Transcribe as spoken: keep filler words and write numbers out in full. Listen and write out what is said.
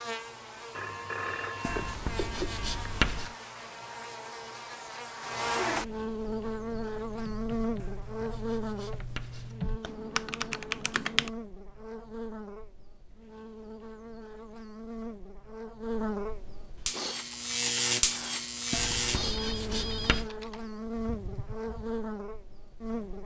(no speech)